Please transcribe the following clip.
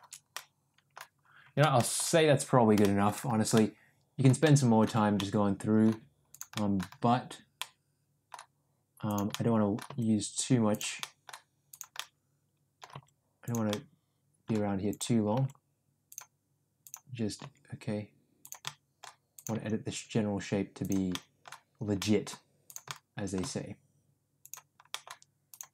You know, I'll say that's probably good enough, honestly. You can spend some more time just going through, but I don't want to use too much. I don't want to be around here too long. Just, okay. I want to edit this general shape to be legit, as they say.